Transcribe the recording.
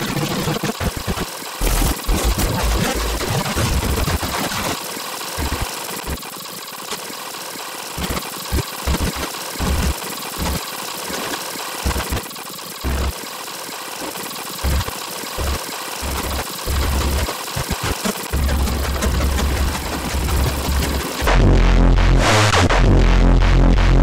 (no speech)